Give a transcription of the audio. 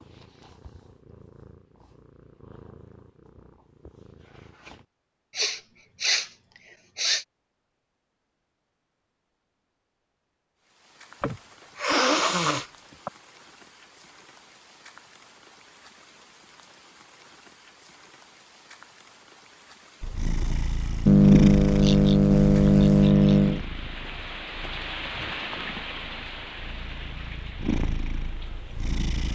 (no speech)